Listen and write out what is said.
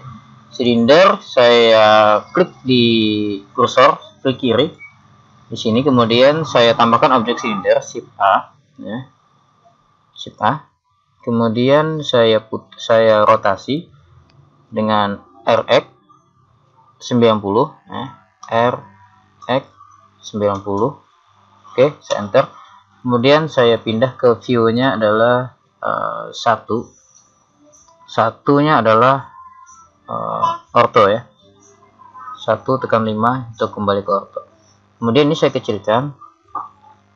silinder, saya klik di kursor klik kiri di sini, kemudian saya tambahkan objek silinder, Shift A, ya. Shift A. Kemudian saya rotasi dengan RX 90, RX 90. Oke, saya enter. Kemudian saya pindah ke view-nya adalah satunya adalah ortho ya. 1 tekan 5 untuk kembali ke ortho. Kemudian ini saya kecilkan